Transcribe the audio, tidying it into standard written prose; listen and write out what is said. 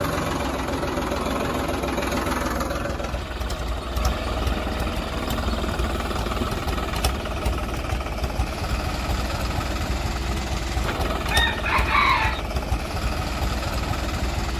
(no speech)